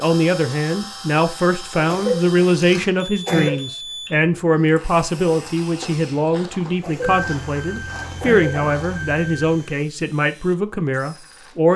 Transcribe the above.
on the other hand, now first found the realization of his dreams, and for a mere possibility which he had long too deeply contemplated, fearing, however, that in his own case it might prove a chimera, or